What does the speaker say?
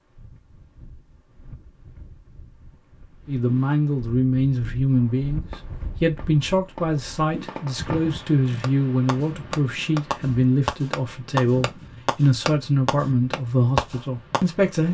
The mangled remains of human beings. He had been shocked by the sight disclosed to his view when a waterproof sheet had been lifted off a table in a certain apartment of the hospital. Inspector,